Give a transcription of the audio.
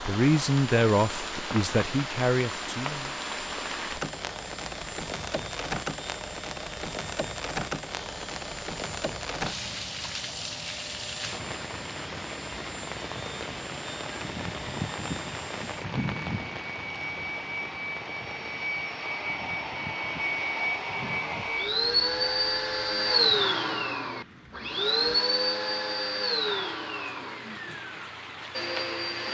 The reason thereof is that he carrieth too many.